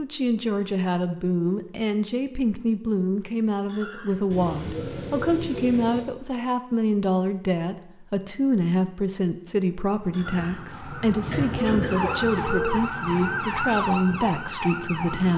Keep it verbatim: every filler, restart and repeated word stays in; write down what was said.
Gucci and Georgia had a boom, and J. Pinkney Bloom came out of it with a wad. Okochee came out of it with a half million dollar debt, a two and a half percent city property tax, and a city council that showed a propensity for traveling the back streets of the town.